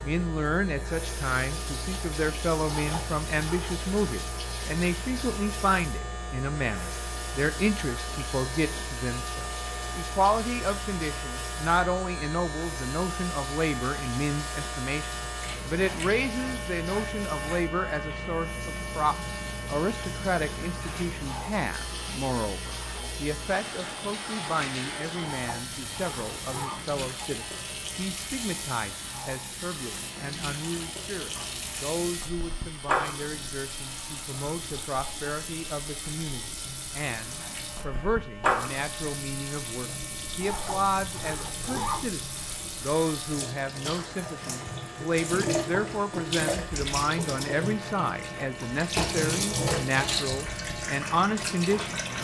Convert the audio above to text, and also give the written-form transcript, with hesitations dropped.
Men learn at such times to think of their fellow men from ambitious motives, and they frequently find it, in a manner, their interest to forget themselves. Equality of conditions not only ennobles the notion of labor in men's estimation, but it raises the notion of labor as a source of profit. Aristocratic institutions have, moreover, the effect of closely binding every man to several of his fellow citizens. He stigmatizes as turbulent and unruly spirits those who would combine their exertions to promote the prosperity of the community, and, perverting the natural meaning of work, he applauds as good citizens those who have no sympathy. Labor is therefore presented to the mind on every side as the necessary, natural, and honest condition